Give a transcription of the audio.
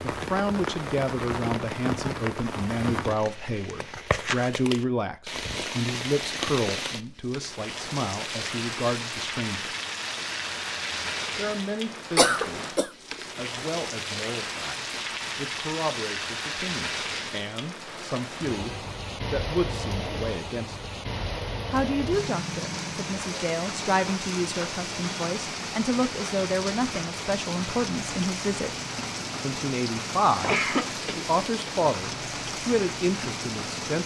The frown which had gathered around the handsome, open, and manly brow of Hayward gradually relaxed, and his lips curled into a slight smile as he regarded the stranger. There are many physical as well as moral facts which corroborate this opinion, and some few that would seem to weigh against it. "How do you do, Doctor?" said Mrs. Dale, striving to use her accustomed voice, and to look as though there were nothing of special importance in his visit. 1785, the author's father, who had an interest in extensive